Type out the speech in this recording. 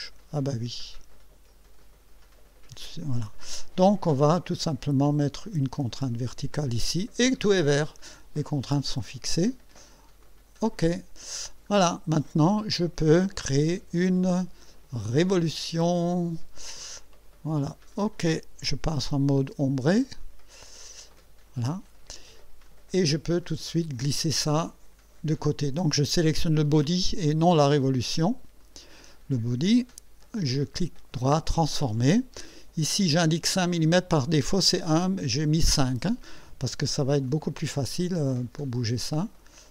Ah bah oui. Voilà. Donc on va tout simplement mettre une contrainte verticale ici et tout est vert. Les contraintes sont fixées. Ok. Voilà. Maintenant je peux créer une révolution. Voilà. Ok. Je passe en mode ombré. Voilà. Et je peux tout de suite glisser ça de côté. Donc je sélectionne le body et non la révolution. Le body. Je clique droit, transformer. Ici j'indique 5 mm, par défaut c'est 1, j'ai mis 5, hein, parce que ça va être beaucoup plus facile pour bouger ça.